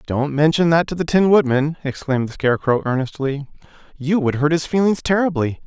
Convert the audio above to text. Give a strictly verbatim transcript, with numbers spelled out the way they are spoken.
"Don't mention that to the Tin Woodman," exclaimed the Scarecrow earnestly. "You would hurt his feelings terribly.